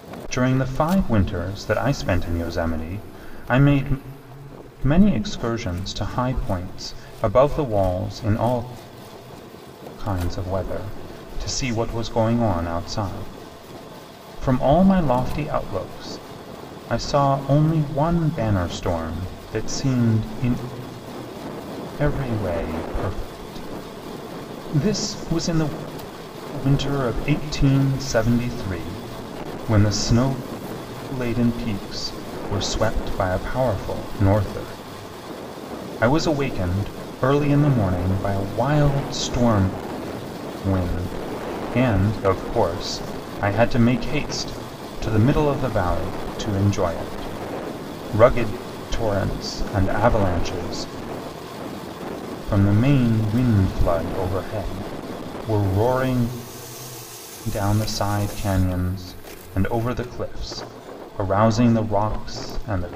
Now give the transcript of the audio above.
During the 5 winters that I spent in Yosemite, I made many excursions to high points above the walls in all kinds of weather, to see what was going on outside. From all my lofty outlooks, I saw only one banner storm that seemed in every way perfect. This was in the winter of 1873, when the snow-laden peaks were swept by a powerful norther. I was awakened early in the morning by a wild storm wind, and, of course, I had to make haste to the middle of the valley to enjoy it. Rugged torrents and avalanches from the main wind flood overhead were roaring down the side canyons and over the cliffs, arousing the rocks and the